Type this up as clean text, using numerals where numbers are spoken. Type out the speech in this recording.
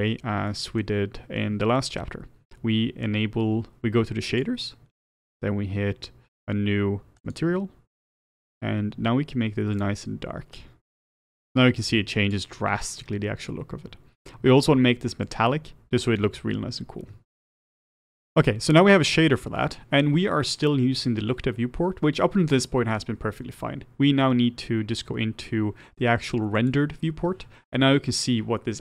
as we did in the last chapter. We go to the shaders, then we hit a new material, and now we can make this nice and dark. Now you can see it changes drastically the actual look of it. We also want to make this metallic, just so it looks really nice and cool. Okay, so now we have a shader for that, and we are still using the Lukta viewport, which up until this point has been perfectly fine. We now need to just go into the actual rendered viewport, and now you can see what this